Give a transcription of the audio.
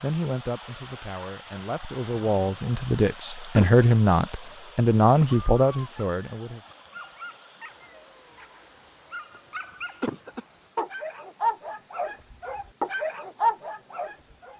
Then he went up into the tower, and leapt over walls into the ditch, and heard him not. And anon he pulled out his sword, and would have...